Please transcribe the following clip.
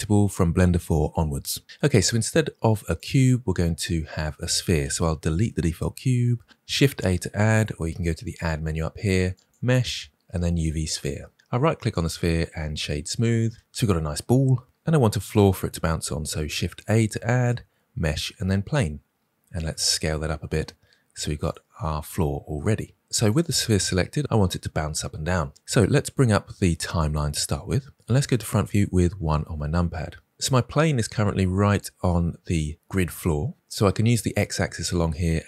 editable from Blender 4 onwards. Okay, so instead of a cube, we're going to have a sphere. So I'll delete the default cube, Shift A to add, or you can go to the add menu up here, mesh, and then UV sphere. I right click on the sphere and shade smooth. So we've got a nice ball, and I want a floor for it to bounce on. So Shift A to add, mesh, and then plane. And let's scale that up a bit. So we've got our floor already. So with the sphere selected, I want it to bounce up and down. So let's bring up the timeline to start with. And let's go to front view with 1 on my numpad. So my plane is currently right on the grid floor. So I can use the X-axis along here